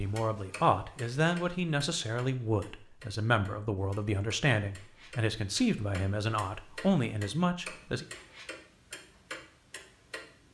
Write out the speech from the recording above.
he morally ought is than what he necessarily would, as a member of the world of the understanding, and is conceived by him as an ought only inasmuch as